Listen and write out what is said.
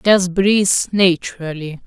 just breathe naturally.